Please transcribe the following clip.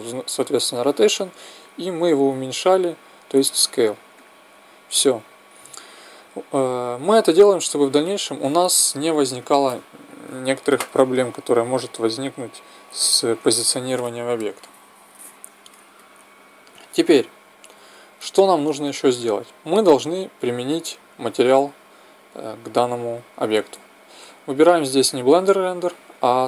соответственно, rotation, и мы его уменьшали, то есть scale. Все. Мы это делаем, чтобы в дальнейшем у нас не возникало некоторых проблем, которые может возникнуть с позиционированием объекта. Теперь, что нам нужно еще сделать? Мы должны применить материал к данному объекту. Выбираем здесь не Blender Render, а